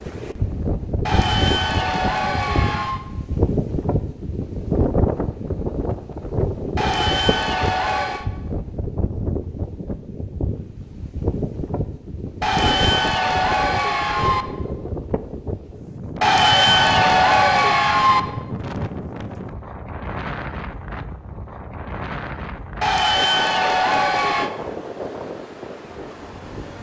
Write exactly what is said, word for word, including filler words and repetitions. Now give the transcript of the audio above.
(no speech)